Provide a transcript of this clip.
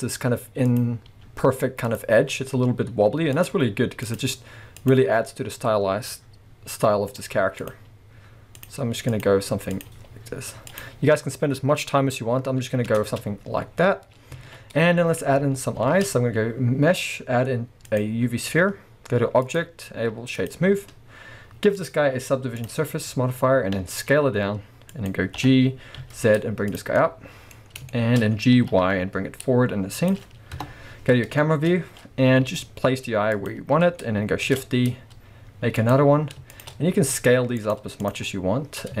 this kind of imperfect kind of edge. It's a little bit wobbly, and that's really good because it just really adds to the stylized style of this character. So I'm just going to go something like this. You guys can spend as much time as you want. I'm just going to go with something like that. And then let's add in some eyes. So I'm going to go mesh, add in a UV sphere, go to object, enable shade smooth, give this guy a subdivision surface modifier, and then scale it down, and then go G, Z, and bring this guy up, and then G, Y, and bring it forward in the scene. Go to your camera view, and just place the eye where you want it, and then go Shift D, make another one, and you can scale these up as much as you want.